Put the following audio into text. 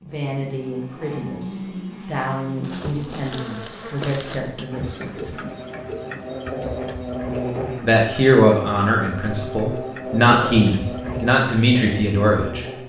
Vanity and prettiness, dalliance, independence were their characteristics. That hero of honor and principle, not he, not Dmitri Fyodorovich,